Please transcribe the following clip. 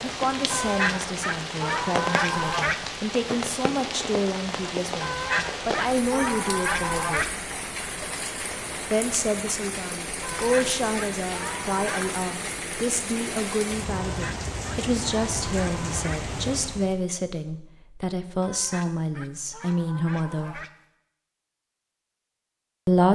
The condescend Mr. Sanford, cried Mrs. Horton, in taking so much to a young heedless woman. But I know you do it for her good. Then said the Sultan, O Shahrazad, by Allah, this be a goodly parable. It was just here, he said, just where we're sitting, that I first saw my Liz, her mother.